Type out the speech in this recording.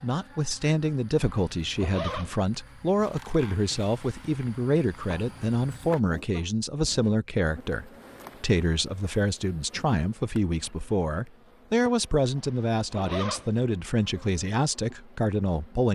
Notwithstanding the difficulties she had to confront, Laura acquitted herself with even greater credit than on former occasions of a similar character. Taters of the Fair Student's triumph a few weeks before, there was present in the vast audience the noted French ecclesiastic, Cardinal Polignac,